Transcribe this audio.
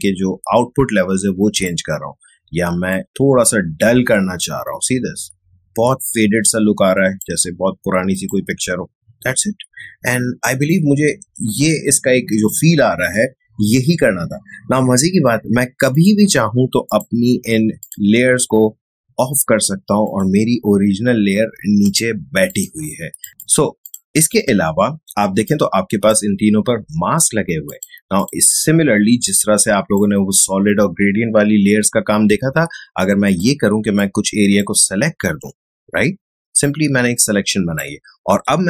के जो output levels है वो चेंज कर रहा हूँ, या मैं थोड़ा सा डल करना चाह रहा हूँ। सी दिस, बहुत फेडेड सा लुक आ रहा है, जैसे बहुत पुरानी सी कोई पिक्चर हो। That's it. And I believe मुझे ये इसका एक जो फील आ रहा है यही करना था ना। मजे की बात, मैं कभी भी चाहूं तो अपनी इन लेयर्स को ऑफ कर सकता हूं और मेरी ओरिजिनल लेयर नीचे बैठी हुई है। सो इसके अलावा आप देखें तो आपके पास इन तीनों पर मास्क लगे हुए हैं। नाउ सिमिलरली जिस तरह से आप लोगों ने वो सॉलिड और ग्रेडियंट वाली लेयर्स का काम देखा था, अगर मैं ये करूं कि मैं कुछ एरिया को सेलेक्ट कर दूं, राइट, सिंपली मैंने एक सिलेक्शन बनाई है और अब